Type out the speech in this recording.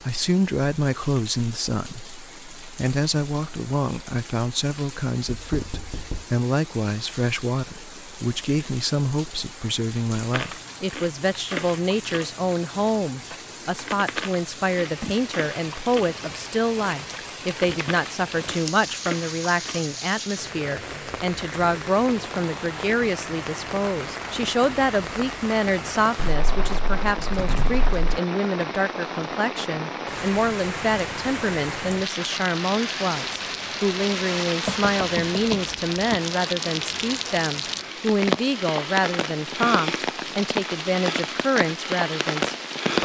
I soon dried my clothes in the sun, and as I walked along I found several kinds of fruit, and likewise fresh water, which gave me some hopes of preserving my life. It was vegetable nature's own home, a spot to inspire the painter and poet of still life, if they did not suffer too much from the relaxing atmosphere, and to draw groans from the gregariously disposed. She showed that oblique-mannered softness which is perhaps most frequent in women of darker complexion and more lymphatic temperament than Mrs. Charmont was, who lingeringly smile their meanings to men rather than speak them, who inveigle rather than prompt, and take advantage of currents rather than